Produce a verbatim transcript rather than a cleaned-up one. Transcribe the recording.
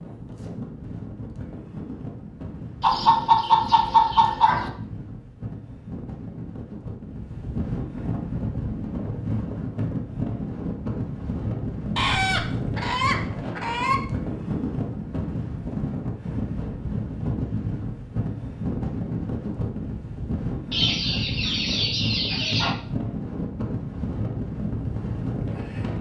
(no speech)